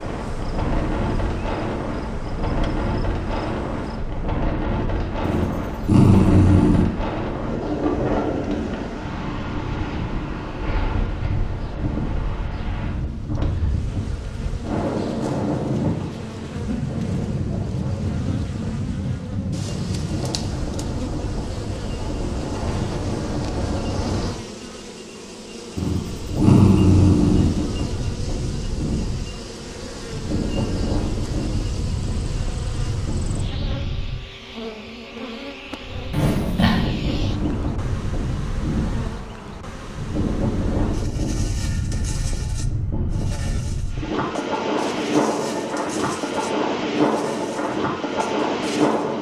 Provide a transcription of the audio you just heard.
(no speech)